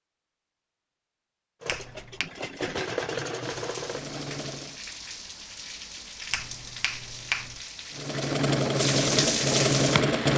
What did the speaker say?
(no speech)